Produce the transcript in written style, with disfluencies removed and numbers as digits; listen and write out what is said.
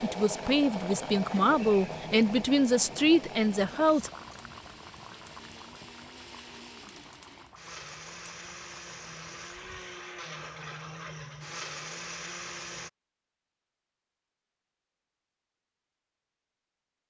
It was paved with pink marble, and between the street and the house